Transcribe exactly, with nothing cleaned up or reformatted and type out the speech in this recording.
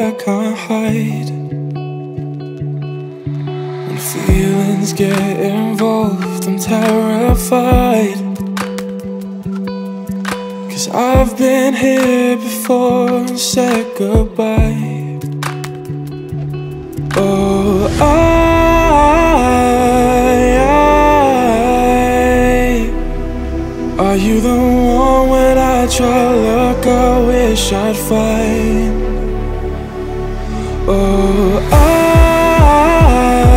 I can't hide. When feelings get involved, I'm terrified. Cause I've been here before and said goodbye. Oh, I, I are you the one when I try to look, I wish I'd find? Oh, I